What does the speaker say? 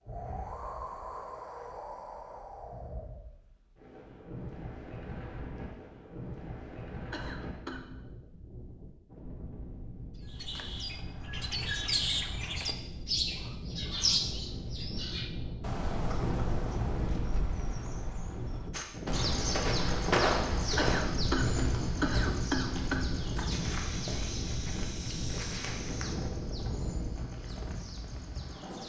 (no speech)